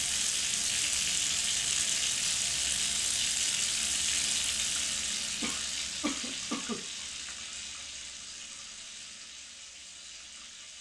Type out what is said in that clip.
(no speech)